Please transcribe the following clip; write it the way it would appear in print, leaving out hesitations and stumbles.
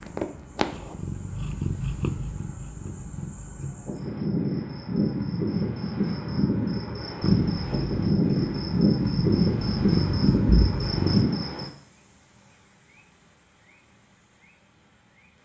(no speech)